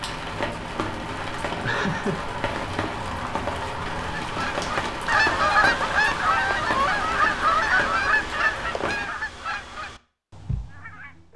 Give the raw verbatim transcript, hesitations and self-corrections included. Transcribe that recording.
(no speech)